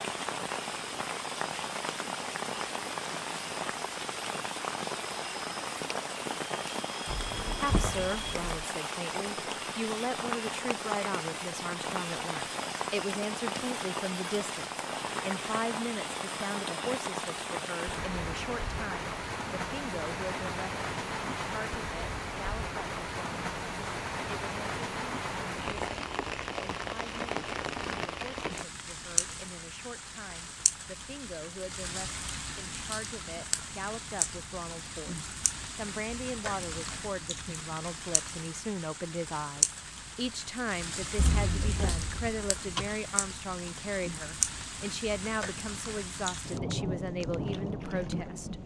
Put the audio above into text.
Sir, Ronald said faintly, you will let one of the troop ride on with Miss Armstrong at once. It was answered faintly from the distance. In 5 minutes, the sound of a horse's hoofs were heard, and in a short time, the Fingo who had been left in charge of it galloped up the phone. It was answered faintly from the distance. In 5 minutes, the sound of a horse's hoofs were heard, and in a short time, the Fingo who had been left in charge of it galloped up with Ronald's horse. Some brandy and water was poured between Ronald's lips, and he soon opened his eyes. Each time that this had to be done, Greta lifted Mary Armstrong and carried her, and she had now become so exhausted that she was unable even to protest.